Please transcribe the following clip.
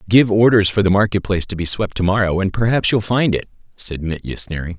"Give orders for the marketplace to be swept tomorrow and perhaps you'll find it," said Mitya, sneering.